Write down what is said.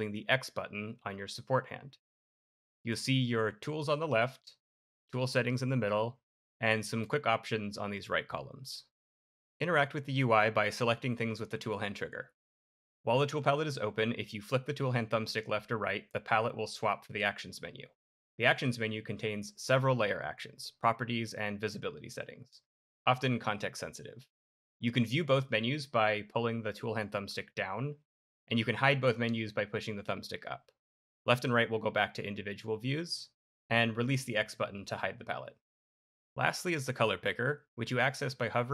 the X button on your support hand. You'll see your tools on the left, tool settings in the middle, and some quick options on these right columns. Interact with the UI by selecting things with the tool hand trigger. While the tool palette is open, if you flick the tool hand thumbstick left or right, the palette will swap for the Actions menu. The Actions menu contains several layer actions, properties, and visibility settings, often context sensitive. You can view both menus by pulling the tool hand thumbstick down, and you can hide both menus by pushing the thumbstick up. Left and right will go back to individual views, and release the X button to hide the palette. Lastly is the color picker, which you access by hovering